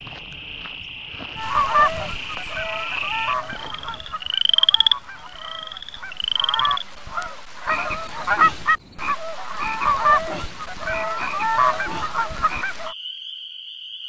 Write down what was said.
(no speech)